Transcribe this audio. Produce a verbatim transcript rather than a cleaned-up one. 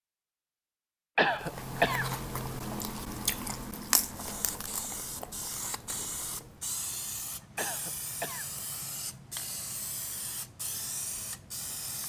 (no speech)